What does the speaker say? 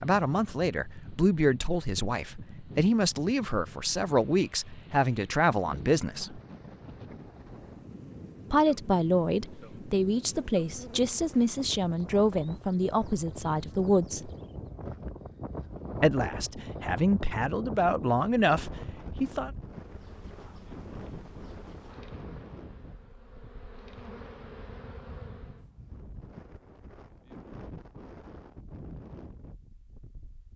About a month later, Bluebeard told his wife that he must leave her for several weeks, having to travel on business. Piloted by Lloyd, they reached the place just as Mrs. Sherman drove in from the opposite side of the woods. At last, having paddled about long enough, he thought